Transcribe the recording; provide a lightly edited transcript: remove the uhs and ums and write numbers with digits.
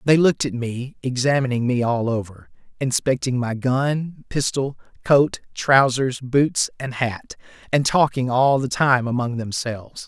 They looked at me, examining me all over, inspecting my gun, pistol, coat, trousers, boots, and hat, and talking all the time among themselves.